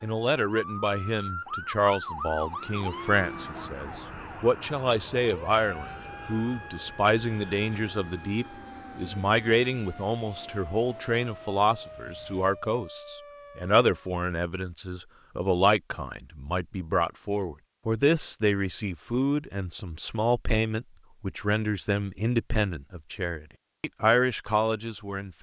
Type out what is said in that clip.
In a letter written by him to Charles the Bald, King of France, he says, "What shall I say of Ireland, who, despising the dangers of the deep, is migrating with almost her whole train of philosophers to our coasts?" And other foreign evidences of a like kind might be brought forward. For this they receive food and some small payment which renders them independent of charity. 8 Irish colleges were in